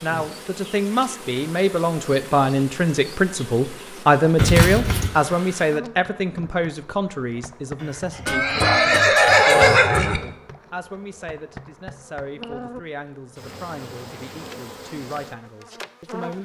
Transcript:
Now, that a thing must be may belong to it by an intrinsic principle, either material, as when we say that everything composed of contraries is of necessity as when we say that it is necessary for the 3 angles of a triangle to be equal to 2 right angles.